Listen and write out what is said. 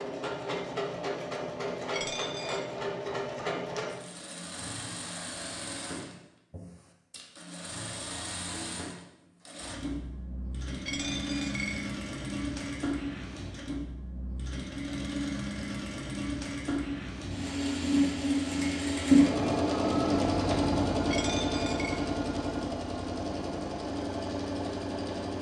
(no speech)